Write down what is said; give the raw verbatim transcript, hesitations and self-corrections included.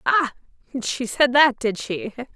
Ah, she said that, did she?